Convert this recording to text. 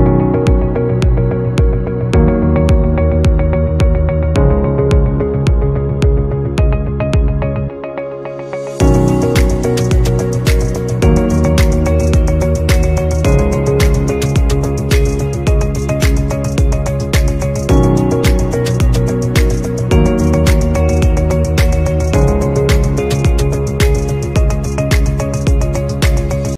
(no speech)